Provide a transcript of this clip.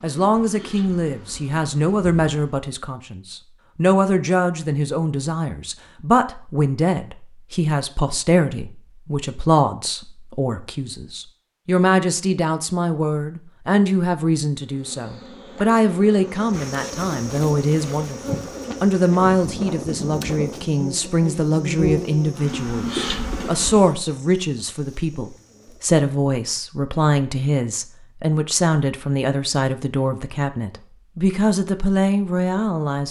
As long as a king lives, he has no other measure but his conscience, no other judge than his own desires. But when dead, he has posterity, which applauds or accuses. Your Majesty doubts my word, and you have reason to do so. But I have really come in that time, though it is wonderful. Under the mild heat of this luxury of kings springs the luxury of individuals, a source of riches for the people, said a voice, replying to his, and which sounded from the other side of the door of the cabinet. Because at the Palais Royal lies